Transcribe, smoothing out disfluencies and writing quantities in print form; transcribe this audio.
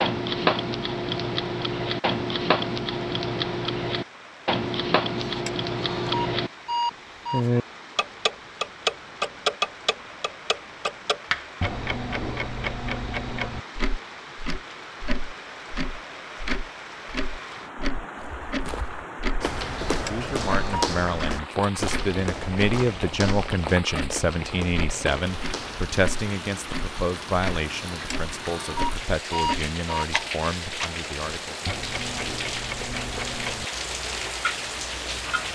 Martin of Maryland informs us that in a committee of the General Convention in 1787, protesting against the proposed violation of the principles of the perpetual union already formed under the Articles.